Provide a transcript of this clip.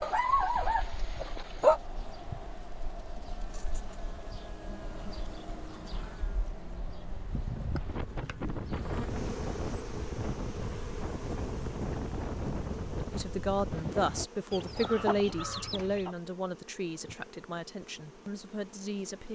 Of the garden thus before the figure of the lady sitting alone under one of the trees attracted my attention. Signs of her disease appeared.